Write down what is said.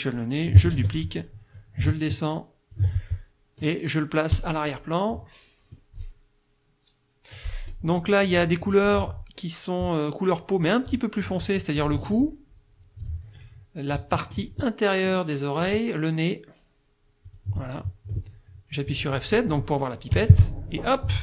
le nez, je le duplique, je le descends et je le place à l'arrière-plan. Donc là, il y a des couleurs qui sont couleur peau, mais un petit peu plus foncées, c'est-à-dire le cou, la partie intérieure des oreilles, le nez. Voilà. J'appuie sur F7 donc pour avoir la pipette, et hop,